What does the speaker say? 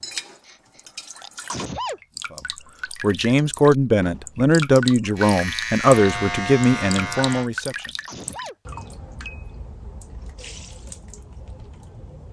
where James Gordon Bennett, Leonard W. Jerome, and others were to give me an informal reception.